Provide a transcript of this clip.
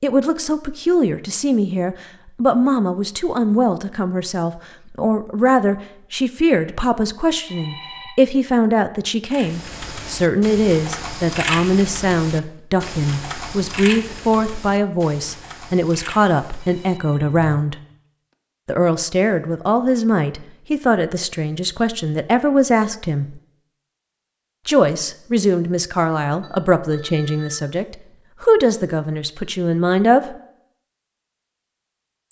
It would look so peculiar to see me here, but Mamma was too unwell to come herself, or rather, she feared Papa's questioning if he found out that she came. Certain it is that the ominous sound of "duckin" was breathed forth by a voice, and it was caught up and echoed around. The Earl stared with all his might. He thought it the strangest question that ever was asked him. "Joyce," resumed Miss Carlyle, abruptly changing the subject, "who does the governess put you in mind of?"